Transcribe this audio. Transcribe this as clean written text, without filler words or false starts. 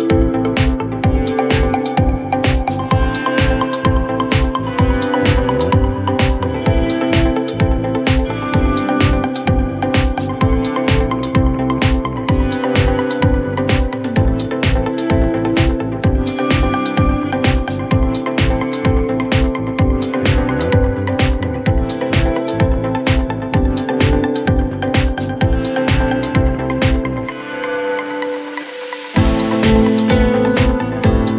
(no speech)